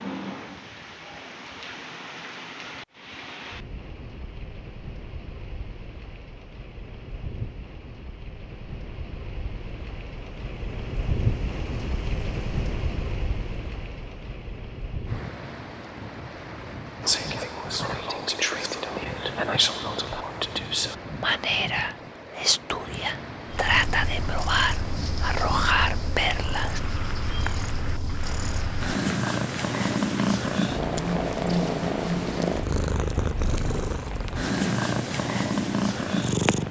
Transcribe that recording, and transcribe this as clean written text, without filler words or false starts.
Something was waiting to treat me, and I shall not want to do so. Manera, estudia, trata de probar, arrojar perlas.